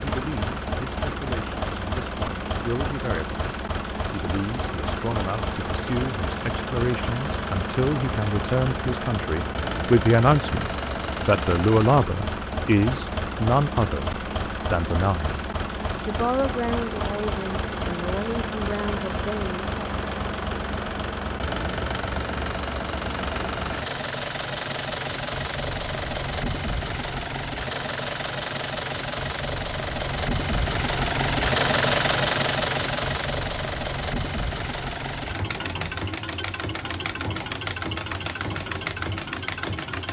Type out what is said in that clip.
believes this speculation on this point irrevocable. He believes he is strong enough to pursue his explorations until he can return to his country with the announcement that the Lualaba is none other than the Nile. The borough ground rising and rolling from round the plain.